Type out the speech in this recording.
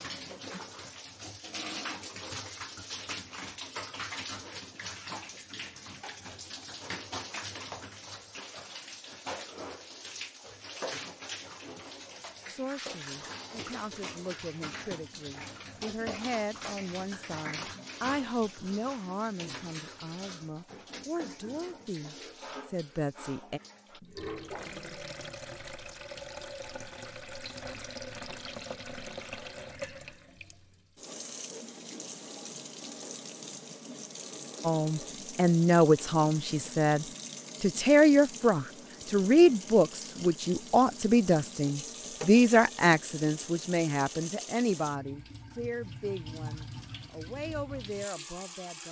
Sorcery. The Countess looked at him critically, with her head on one side. I hope no harm has come to Ozma or Dorothy, said Betsy. Home, and know it's home, she said. To tear your frock, to read books which you ought to be dusting. These are accidents which may happen to anybody. Clear big one. Away over there above that